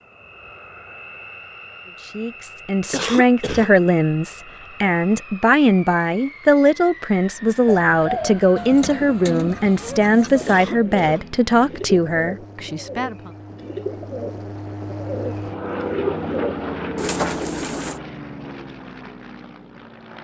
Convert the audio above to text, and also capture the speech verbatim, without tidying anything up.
cheeks and strength to her limbs, and by and by the little prince was allowed to go into her room and stand beside her bed to talk to her. She spat upon him.